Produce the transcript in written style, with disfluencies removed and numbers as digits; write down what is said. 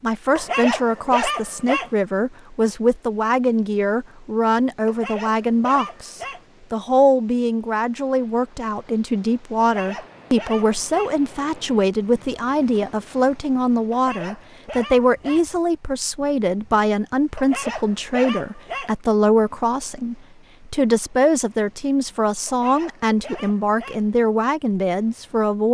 My first venture across the Snake River was with the wagon gear run over the wagon box. The hole being gradually worked out into deep water, people were so infatuated with the idea of floating on the water that they were easily persuaded by an unprincipled trader at the lower crossing to dispose of their teams for a song and to embark in their wagon beds for a voyage.